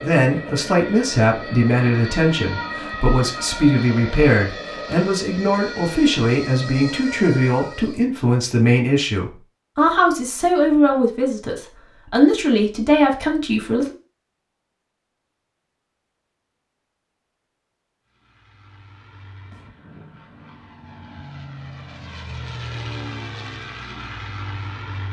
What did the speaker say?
Then, a slight mishap demanded attention, but was speedily repaired, and was ignored officially as being too trivial to influence the main issue. Our house is so overrun with visitors, and literally today I've come to you for a little...